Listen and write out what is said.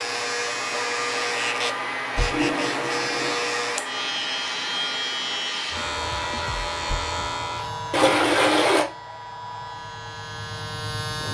(no speech)